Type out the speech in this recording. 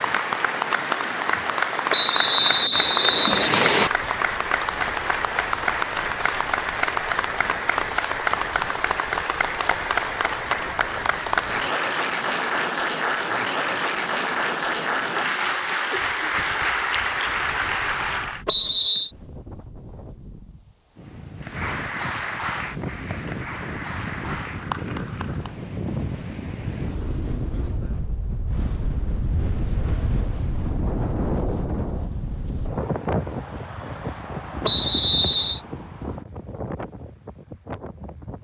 (no speech)